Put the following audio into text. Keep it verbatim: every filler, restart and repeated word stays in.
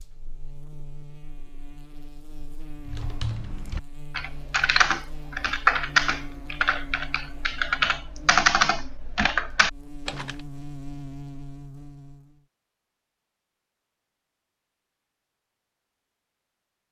(no speech)